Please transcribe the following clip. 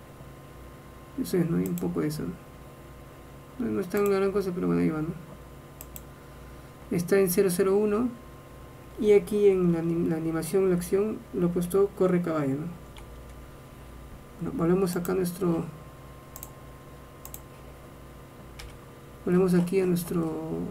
Eso es, ¿no? Hay un poco de eso, ¿no? No es tan gran cosa, pero bueno, ahí va, ¿no? Está en 001 y aquí en la animación, la acción, lo he puesto corre caballo, ¿no? Bueno, volvemos acá a nuestro... Volvemos aquí a nuestro